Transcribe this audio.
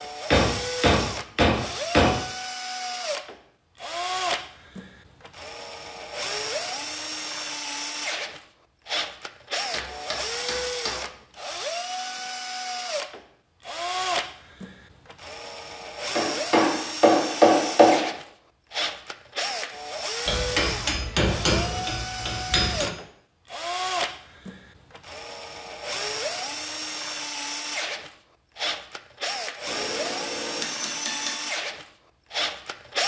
(no speech)